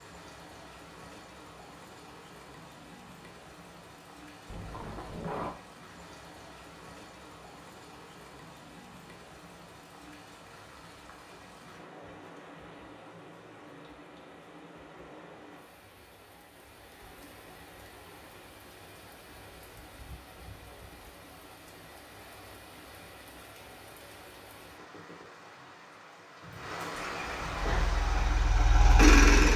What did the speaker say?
(no speech)